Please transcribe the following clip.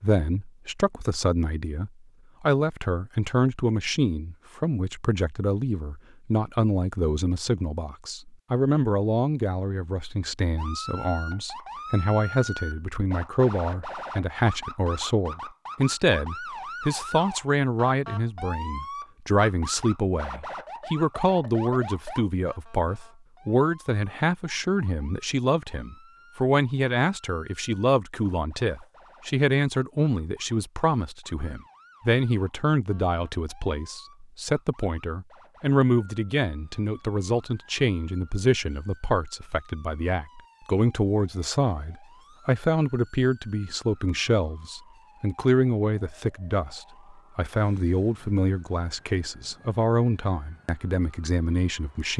Then, struck with a sudden idea, I left her and turned to a machine from which projected a lever not unlike those in a signal box. I remember a long gallery of rusting stands of arms and how I hesitated between my crowbar and a hatchet or a sword. Instead, his thoughts ran riot in his brain, driving sleep away. He recalled the words of Thuvia of Parth, words that had half assured him that she loved him, for when he had asked her if she loved Kulan Tith, she had answered only that she was promised to him. Then he returned the dial to its place, set the pointer, and removed it again to note the resultant change in the position of the parts affected by the act. Going towards the side, I found what appeared to be sloping shelves, and clearing away the thick dust, I found the old familiar glass cases of our own time, academic examination of machines.